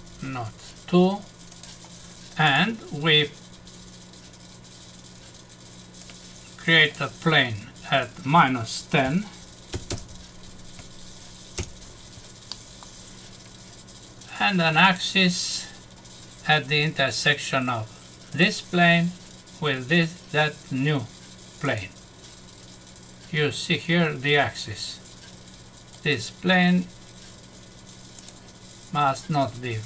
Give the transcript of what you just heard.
not 2, and we create a plane at -10 and an axis at the intersection of this plane with that new plane. You see here the axis. This plane must not be